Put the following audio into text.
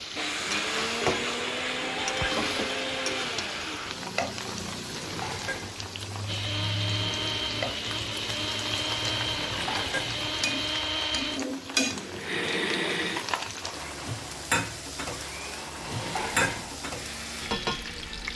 (no speech)